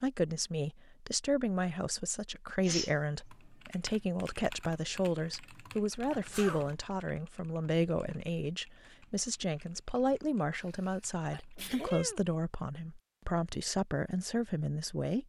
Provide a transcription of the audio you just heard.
My goodness me, disturbing my house was such a crazy errand, and taking old Ketch by the shoulders, who was rather feeble and tottering from lumbago and age, Mrs. Jenkins politely marshalled him outside and closed the door upon him. Prompt to supper and serve him in this way,